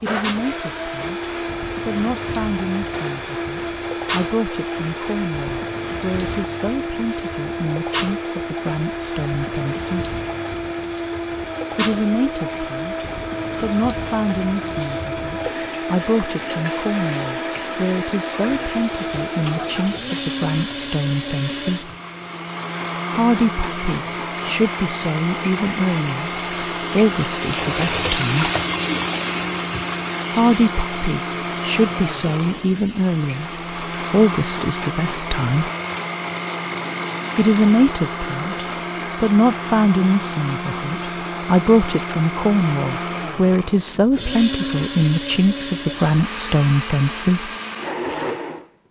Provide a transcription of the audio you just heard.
It is a native plant, but not found in this neighbourhood. I brought it from Cornwall, where it is so plentiful in the chinks of the granite stone fences. It is a native plant, but not found in this neighbourhood. I brought it from Cornwall, where it is so plentiful in the chinks of the granite stone fences. Hardy poppies should be sown even earlier. August is the best time. Hardy poppies should be sown even earlier. August is the best time. It is a native plant, but not found in this neighbourhood. I brought it from Cornwall, where it is so plentiful in the chinks of the granite stone fences.